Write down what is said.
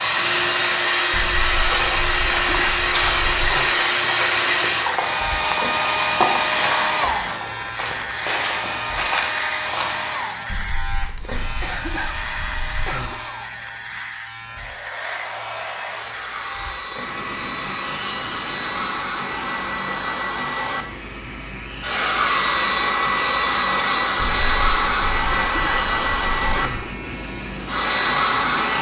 (no speech)